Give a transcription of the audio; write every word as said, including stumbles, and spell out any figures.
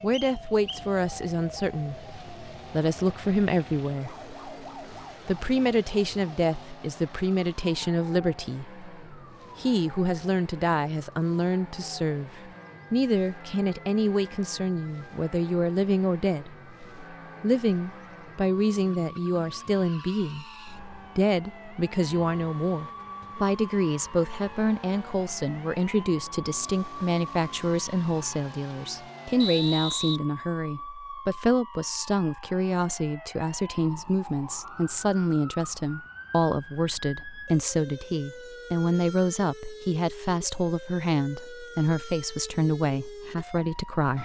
Where death waits for us is uncertain. Let us look for him everywhere. The premeditation of death is the premeditation of liberty. He who has learned to die has unlearned to serve. Neither can it any way concern you whether you are living or dead. Living, by reason that you are still in being. Dead, because you are no more. By degrees, both Hepburn and Coulson were introduced to distinct manufacturers and wholesale dealers. Kinraid now seemed in a hurry, but Philip was stung with curiosity to ascertain his movements, and suddenly addressed him. All of worsted, and so did he. And when they rose up, he had fast hold of her hand, and her face was turned away, half ready to cry.